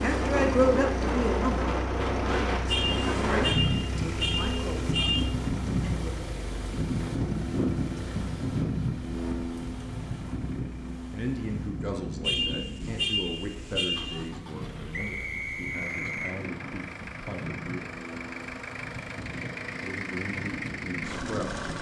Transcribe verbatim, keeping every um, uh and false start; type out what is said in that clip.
After I growed up to be a woman, I started taking my clothes off and looking. An Indian who guzzles like that can't do a wick feather's day's work. Remember, he has his own point of view.